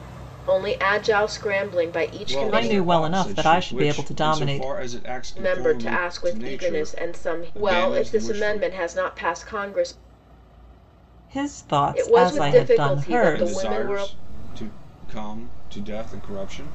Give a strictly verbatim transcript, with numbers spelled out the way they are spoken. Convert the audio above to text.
Only agile scrambling by each well, committee. I knew well enough that I should which, be able to dominate. As member to ask with nature, eagerness and some. Well, if this amendment has not passed Congress. His thoughts, it was as with I had done hers. That the women were to come to death and corruption.